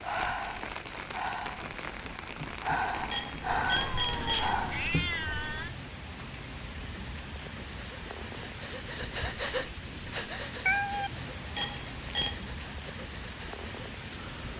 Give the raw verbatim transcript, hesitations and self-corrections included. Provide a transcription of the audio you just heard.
(no speech)